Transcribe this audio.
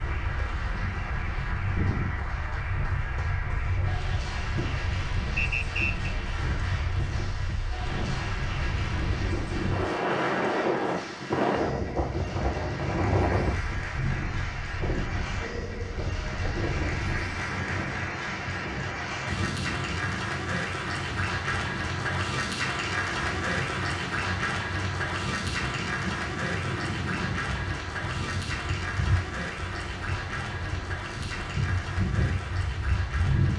(no speech)